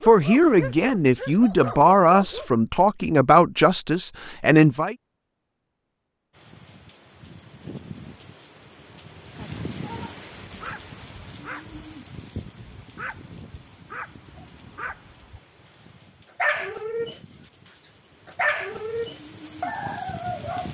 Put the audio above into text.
For here again, if you debar us from talking about justice and invite...